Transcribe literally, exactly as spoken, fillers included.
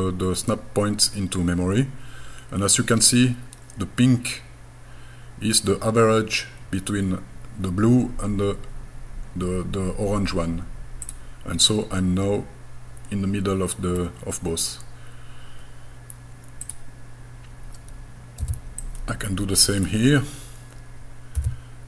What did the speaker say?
the snap points into memory. And as you can see, the pink is the average between the blue and the, the, the orange one. And so I'm now in the middle of, the, of both. I can do the same here.